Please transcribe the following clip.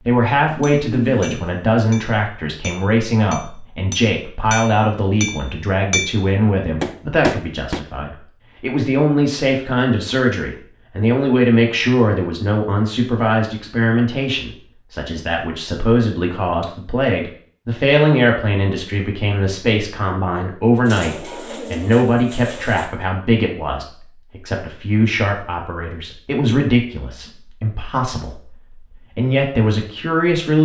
They were halfway to the village when a dozen tractors came racing up, and Jake piled out of the lead one to drag the two in with him, but that could be justified. It was the only safe kind of surgery, and the only way to make sure there was no unsupervised experimentation, such as that which supposedly caused the plague. The failing airplane industry became the Space Combine overnight, and nobody kept track of how big it was, except a few sharp operators. It was ridiculous, impossible, and yet there was a curious relief